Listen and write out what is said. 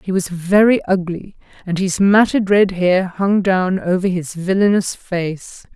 He was very ugly, and his matted red hair hung down over his villainous face.